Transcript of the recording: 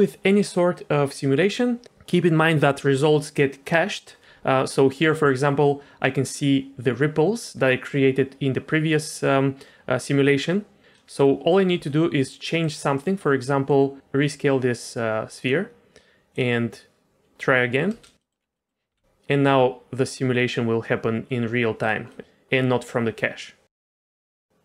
With any sort of simulation, keep in mind that results get cached. So here, for example, I can see the ripples that I created in the previous simulation. So all I need to do is change something, for example, rescale this sphere and try again. And now the simulation will happen in real time and not from the cache.